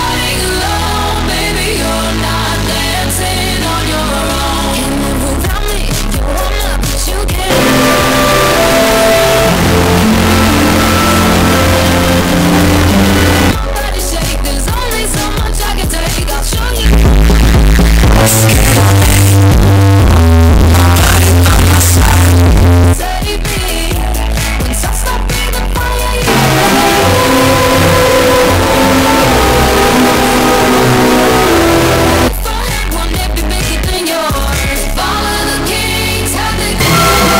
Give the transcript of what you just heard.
(no speech)